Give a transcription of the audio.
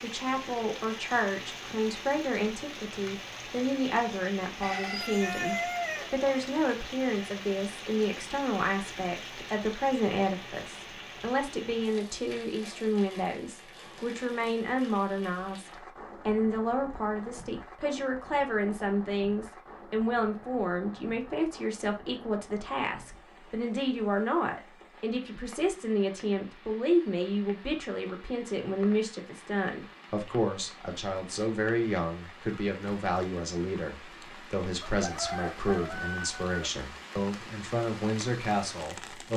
The chapel or church claims greater antiquity than any other in that part of the kingdom, but there is no appearance of this in the external aspect of the present edifice, unless it be in the 2 eastern windows, which remain unmodernized, and in the lower part of the steeple. Because you are clever in some things and well informed, you may fancy yourself equal to the task, but indeed you are not. And if you persist in the attempt, believe me, you will bitterly repent it when the mischief is done. Of course, a child so very young could be of no value as a leader, though his presence might prove an inspiration. So, in front of Windsor Castle,